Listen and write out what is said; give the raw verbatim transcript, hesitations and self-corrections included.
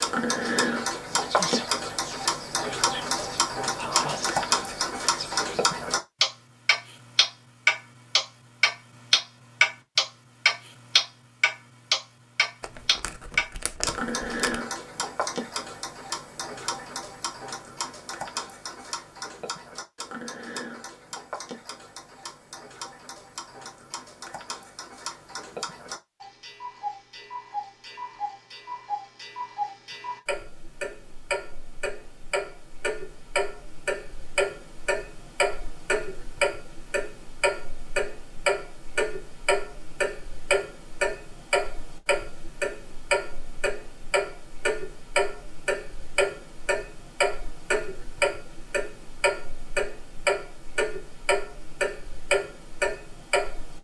(no speech)